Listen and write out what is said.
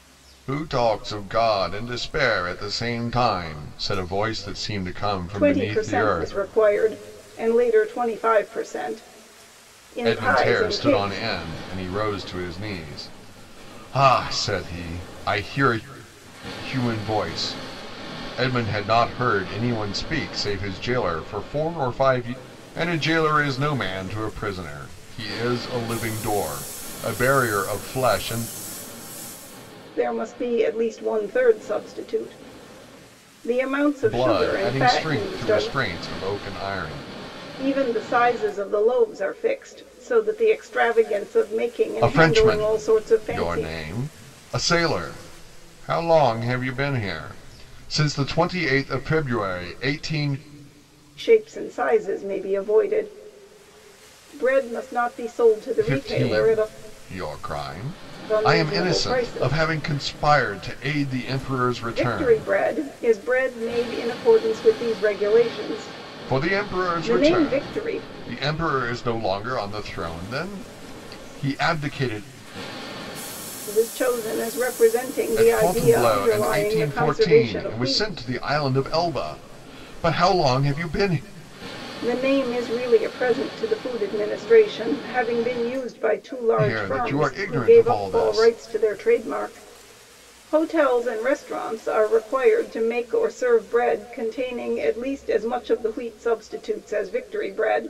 "Who talks of God and despair at the same time?" said a voice that seemed to come from beneath the earth. 20% was required, and later 25%. Edmund's hair stood on end, and he rose to his knees. "Ah," said he, "I hear a human voice." Edmund had not heard anyone speak save his jailer for 4 or 5 years, and a jailer is no man to a prisoner. He is a living door, a barrier of flesh and... There must be at least 1/3 substitute. The amounts of blood, sugar and adding fat strength to restraints of oak and iron. Even the sizes of the loaves are fixed, so that the extravagance of making and handling all sorts of fancy... Your name? A sailor. How long have you been here? Since the 28th of February, 18... Shapes and sizes may be avoided. Bread must not be sold to the retailer at a... Your crime? I am innocent of having conspired to aid the Emperor's return. Victory bread is bread made in accordance with these regulations. For the Emperor's return. The name Victory. The Emperor is no longer on the throne, then? He abdicated. He was chosen as representing the idea underlying the conservation of wheat. And was sent to the island of Elba. But how long have you been here? The name is really a present to the Food Administration, having been used by 2 large firms who gave up all rights to their trademark. Hotels and restaurants are required to make or serve bread containing at least as much of the wheat substitutes as Victory bread.